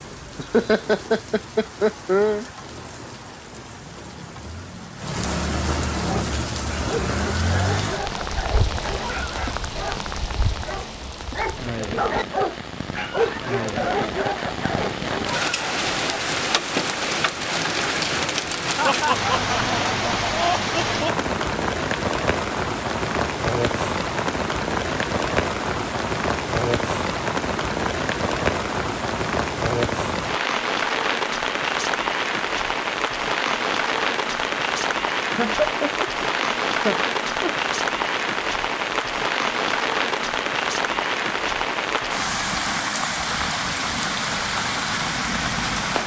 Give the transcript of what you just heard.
(no speech)